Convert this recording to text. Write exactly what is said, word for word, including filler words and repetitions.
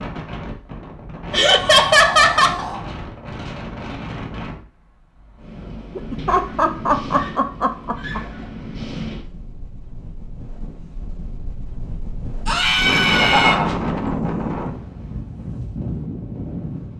(no speech)